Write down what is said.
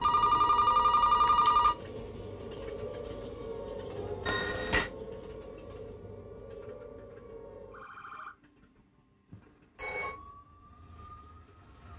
(no speech)